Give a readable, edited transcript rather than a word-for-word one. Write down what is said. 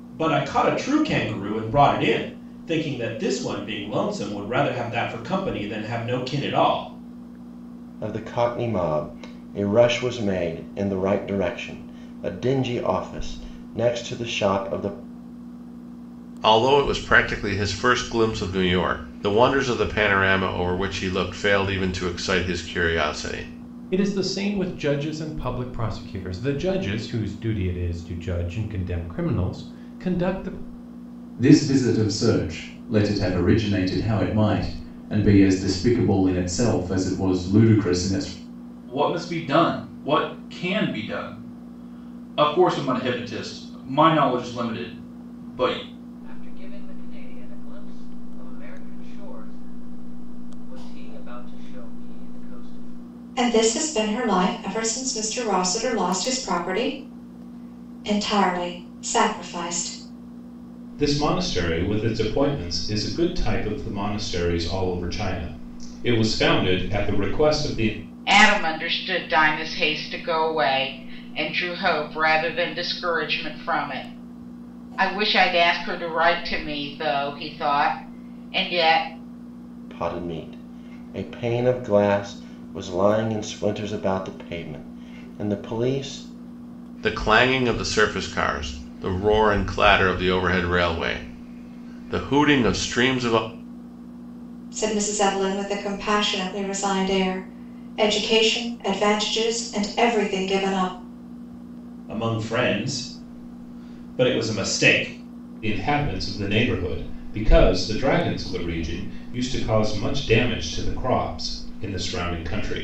But I caught a true kangaroo and brought it in, thinking that this one, being lonesome, would rather have that for company than have no kin at all. Of the Cockney mob, a rush was made in the right direction, a dingy office next to the shop of the... Although it was practically his first glimpse of New York, the wonders of the panorama over which he looked failed even to excite his curiosity. It is the same with judges and public prosecutors. The judges, whose duty it is to judge and condemn criminals, conduct the... This visit of search, let it have originated how it might, and be as despicable in itself as it was ludicrous in its... What must be done? What can be done? Of course I'm not a hypnotist. My knowledge is limited, but... After giving the Canadian a glimpse of American shores, was he about to show me the coast of... And this has been her life ever since Mr. Rossiter lost his property? Entirely sacrificed. This monastery, with its appointments, is a good type of the monasteries all over China. It was founded at the request of the... Adam understood Dinah's haste to go away, and drew hope rather than discouragement from it. I wish I'd asked her to write to me, though, he thought, and yet... Potted meat. A pane of glass was lying in splinters about the pavement, and the police... The clanging of the surface cars, the roar and clatter of the overhead railway, the hooting of streams of... said Mrs. Evelyn with a compassionately resigned air. Education, advantages, and everything given up. Among friends. But it was a mistake. The inhabitants of the neighborhood, because the dragons of the region used to cause much damage to the crops in the surrounding country.